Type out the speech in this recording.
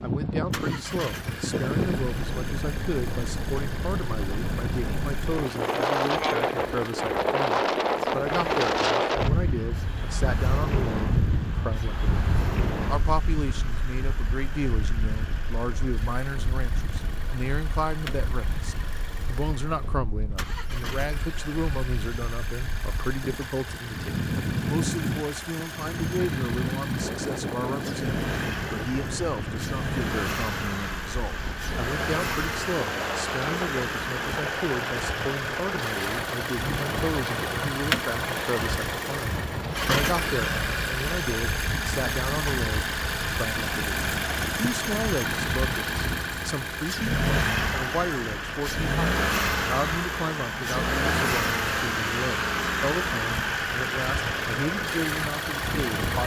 I went down pretty slow, sparing the rope as much as I could by supporting part of my weight by digging my toes in every little crack and crevice I could find. But I got there at last, and when I did, I sat down on the log and cried like a baby. Our population is made up a great deal, as you know, largely of miners and ranchers, and they are inclined to bet recklessly. The bones are not crumbly enough, and the rags which the real mummies are done up in are pretty difficult to imitate. Most of the boys feel inclined to wager a little on the success of our representative, but he himself does not feel very confident in the result. I went down pretty slow, sparing the rope as much as I could by supporting part of my weight by digging my toes into every little crack and crevice I could find. But I got there, and when I did, I sat down on the log and cried like a baby. 2 small ledges above this, some 3 feet long, and a wider ledge 4 feet high, allowed me to climb up without the use of running to the ledge. Held it down, and at last I made it good enough to the cave and caught